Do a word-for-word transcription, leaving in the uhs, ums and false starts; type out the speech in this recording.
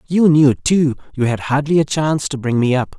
You knew, too, you had hardly a chance to bring me up.